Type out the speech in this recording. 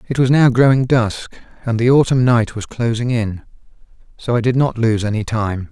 It was now growing dusk, and the autumn night was closing in, so I did not lose any time.